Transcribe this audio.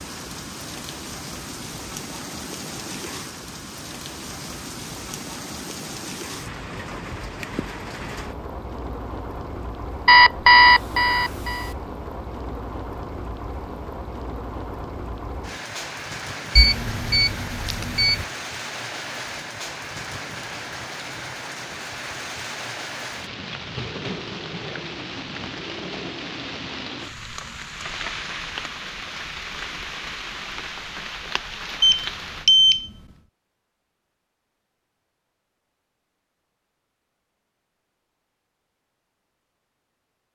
(no speech)